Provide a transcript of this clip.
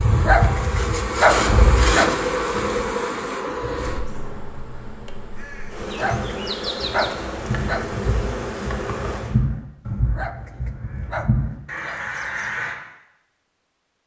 (no speech)